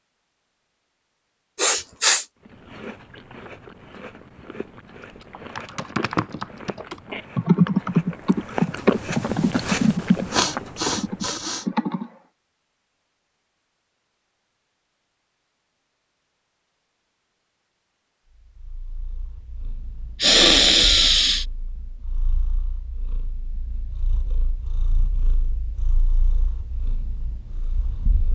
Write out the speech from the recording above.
(no speech)